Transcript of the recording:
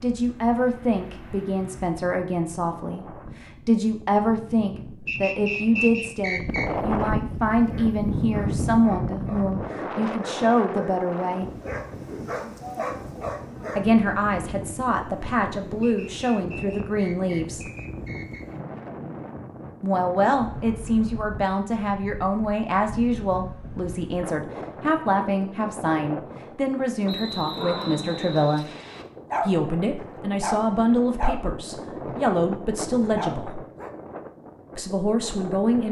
"Did you ever think," began Spencer again softly, "did you ever think that if you did stay, you might find even here someone to whom you could show the better way?" Again her eyes had sought the patch of blue showing through the green leaves. "Well, well, it seems you are bound to have your own way as usual," Lucy answered, half laughing, half sighing, then resumed her talk with Mr. Travilla. He opened it, and I saw a bundle of papers, yellowed but still legible. Of a horse when going in